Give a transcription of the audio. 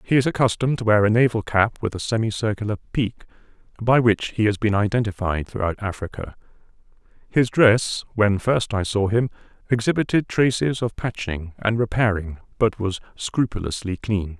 He is accustomed to wear a naval cap with a semicircular peak, by which he has been identified throughout Africa. His dress, when first I saw him, exhibited traces of patching and repairing, but was scrupulously clean.